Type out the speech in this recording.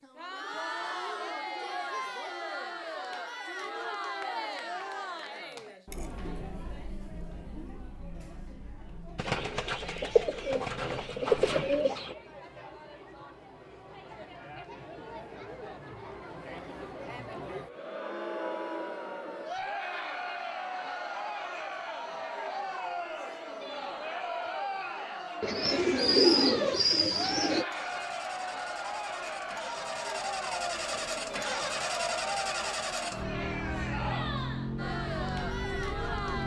(no speech)